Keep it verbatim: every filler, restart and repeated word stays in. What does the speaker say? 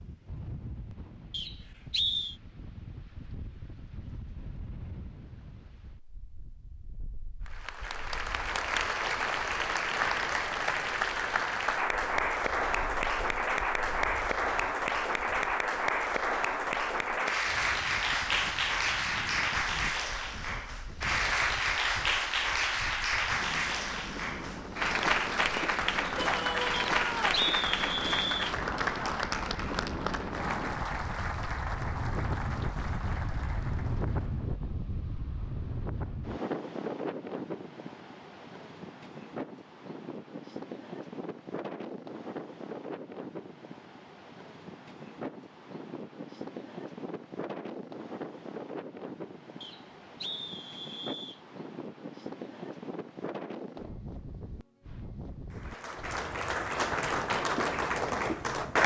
(no speech)